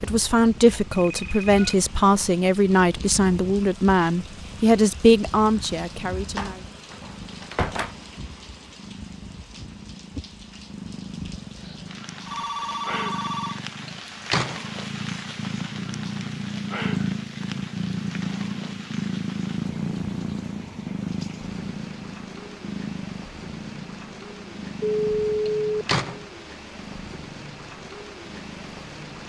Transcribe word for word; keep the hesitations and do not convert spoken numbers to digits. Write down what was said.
It was found difficult to prevent his passing every night beside the wounded man. He had his big armchair carried to night.